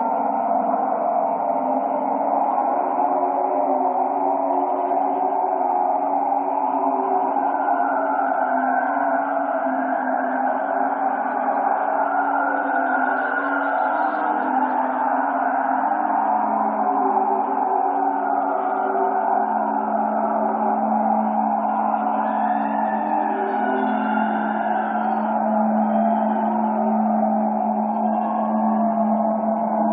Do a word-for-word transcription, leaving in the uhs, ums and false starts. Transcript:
(no speech)